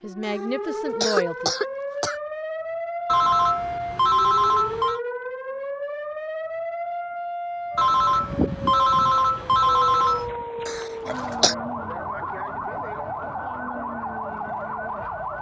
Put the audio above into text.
his magnificent loyalty.